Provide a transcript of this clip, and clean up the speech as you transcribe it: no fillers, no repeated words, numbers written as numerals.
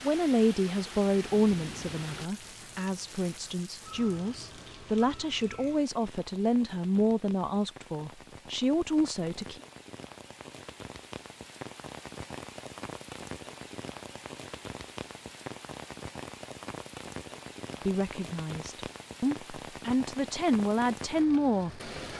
When a lady has borrowed ornaments of another, as for instance jewels, the latter should always offer to lend her more than are asked for. She ought also to keep be recognised, and to the 10 will add 10 more.